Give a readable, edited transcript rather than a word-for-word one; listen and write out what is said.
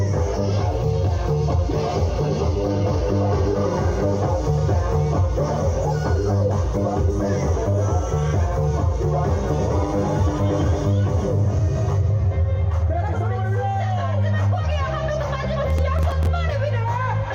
(no speech)